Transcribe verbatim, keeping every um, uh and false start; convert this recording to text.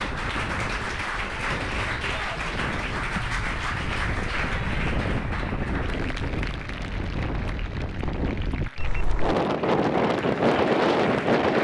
(no speech)